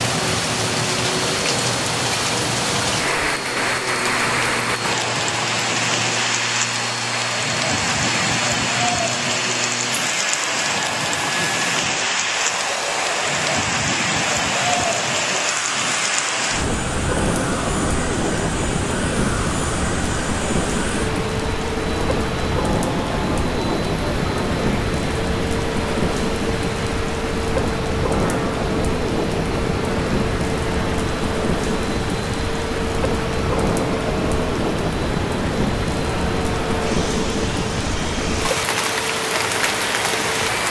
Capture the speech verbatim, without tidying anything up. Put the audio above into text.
(no speech)